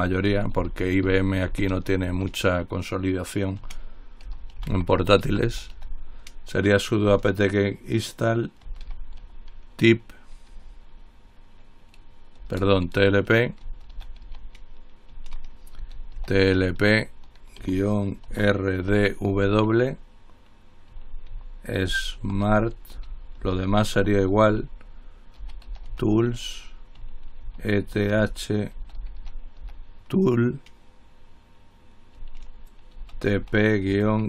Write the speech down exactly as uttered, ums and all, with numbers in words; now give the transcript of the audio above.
mayoría, porque I B M aquí no tiene mucha consolidación en portátiles. Sería sudo apt install tip perdón tlp tlp guión rdw smart, lo demás sería igual, tools eth tool tp guión